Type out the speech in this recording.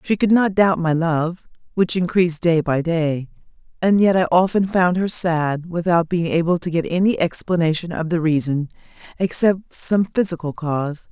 She could not doubt my love, which increased day by day, and yet I often found her sad without being able to get any explanation of the reason, except some physical cause.